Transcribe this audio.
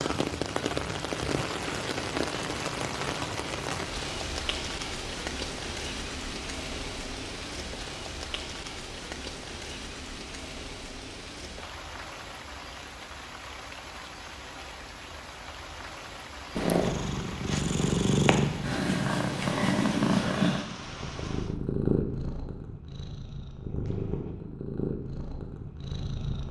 (no speech)